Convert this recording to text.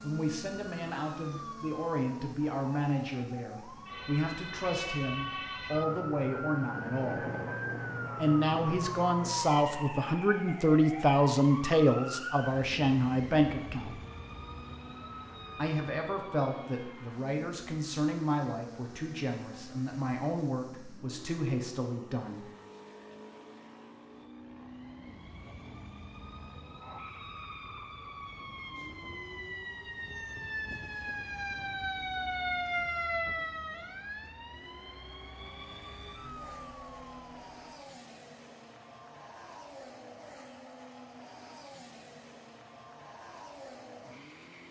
When we send a man out of the Orient to be our manager there, we have to trust him all the way or not at all. And now he's gone south with 130,000 taels of our Shanghai bank account. I have ever felt that the writers concerning my life were too generous and that my own work was too hastily done.